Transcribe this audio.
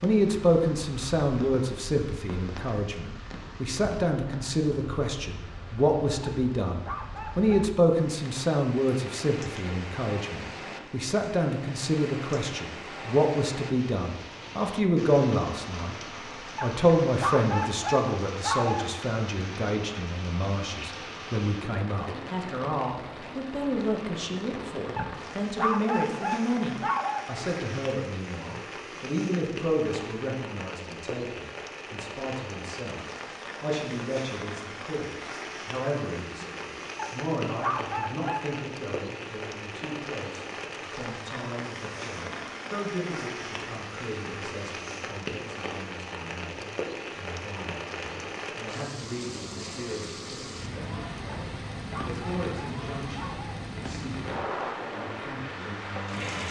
When he had spoken some sound words of sympathy and encouragement, we sat down to consider the question, what was to be done? When he had spoken some sound words of sympathy and encouragement, we sat down to consider the question, what was to be done? After you were gone last night, I told my friend of the struggle that the soldiers found you engaged in on the marshes when we came up. After all, what better luck could she look for than to be married for her money? I said to Herbert meanwhile, that even if progress were recognised and taken, in spite of himself, I should be wretched as the cause, however it is. More and I could not think of going until we were too close from the time of the journey. How difficult to become clearly obsessed with the complex of understanding and I had to read with the serious before its injunction,